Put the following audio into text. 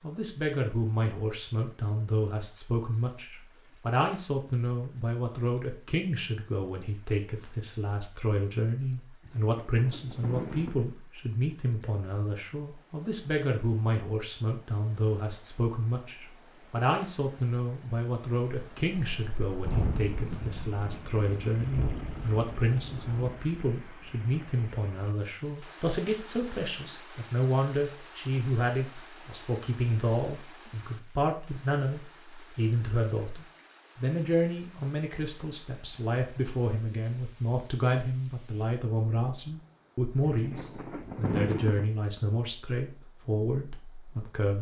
Well, this beggar whom my horse smote down, thou hast spoken much, but I sought to know by what road a king should go when he taketh his last royal journey, and what princes and what people should meet him upon another shore. Of this beggar whom my horse smote down, thou hast spoken much, but I sought to know by what road a king should go when he taketh his last royal journey, and what princes and what people should meet him upon another shore. 'Twas a gift so precious that no wonder she who had it was for keeping it all, and could part with none of it, even to her daughter. Then a journey on many crystal steps lieth before him again, with naught to guide him but the light of Omrazu, with more ease, and there the journey lies no more straight forward, but curved.